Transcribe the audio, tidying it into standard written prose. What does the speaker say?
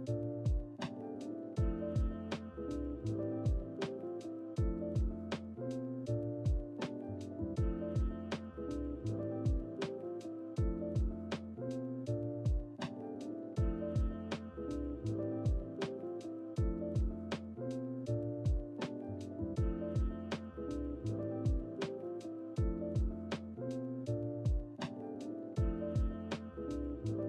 (no speech)